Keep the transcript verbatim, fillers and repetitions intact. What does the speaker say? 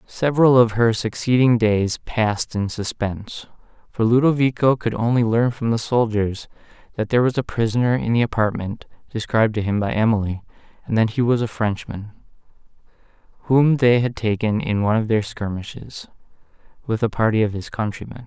Several of her succeeding days passed in suspense, for Ludovico could only learn from the soldiers that there was a prisoner in the apartment described to him by Emily, and that he was a Frenchman, whom they had taken in one of their skirmishes with a party of his countrymen.